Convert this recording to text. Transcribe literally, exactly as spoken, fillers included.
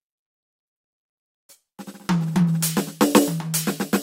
(no speech)